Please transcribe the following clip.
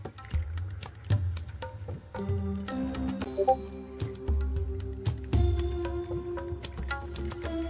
(no speech)